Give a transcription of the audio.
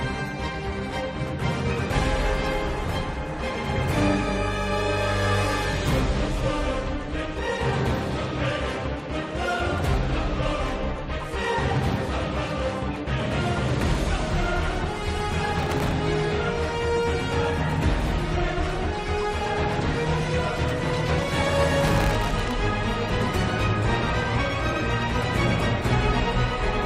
(no speech)